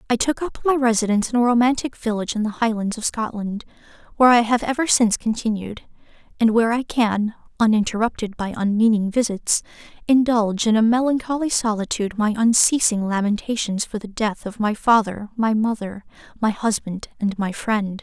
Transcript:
I took up my residence in a romantic village in the Highlands of Scotland, where I have ever since continued, and where I can, uninterrupted by unmeaning visits, indulge in a melancholy solitude my unceasing lamentations for the death of my father, my mother, my husband, and my friend.